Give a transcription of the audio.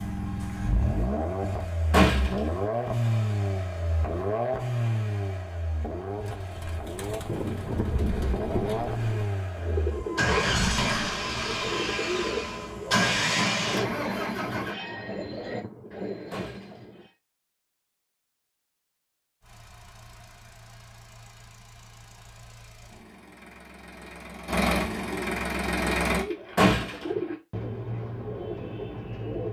(no speech)